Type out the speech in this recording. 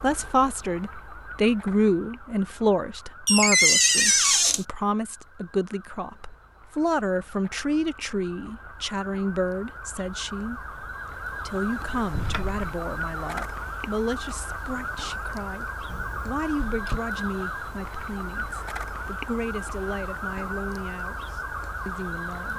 Thus fostered, they grew and flourished marvelously and promised a goodly crop. "Flutter from tree to tree, chattering bird," said she, "till you come to Ratibor, my love." "Malicious sprite," she cried, "why do you begrudge me my playmates, the greatest delight of my lonely hours?" Pleasing them all.